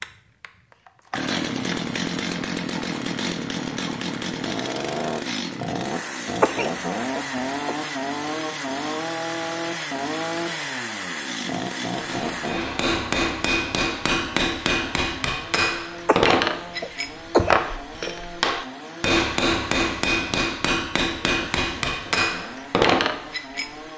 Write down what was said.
(no speech)